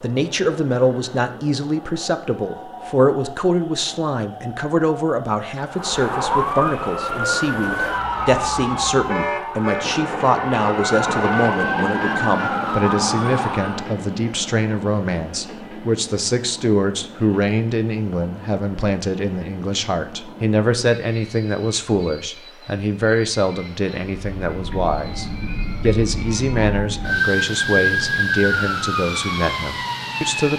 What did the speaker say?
The nature of the metal was not easily perceptible, for it was coated with slime and covered over about half its surface with barnacles and seaweed. Death seemed certain, and my chief thought now was as to the moment when it would come. But it is significant of the deep strain of romance which the 6 Stuarts who reigned in England have implanted in the English heart. He never said anything that was foolish, and he very seldom did anything that was wise. Yet his easy manners and gracious ways endeared him to those who met him. To the